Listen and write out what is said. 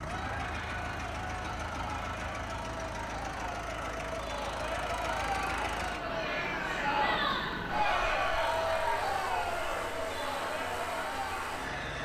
(no speech)